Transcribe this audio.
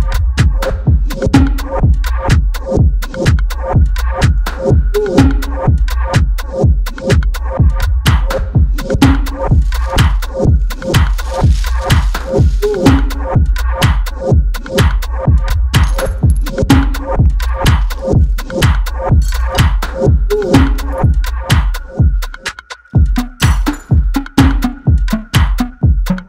(no speech)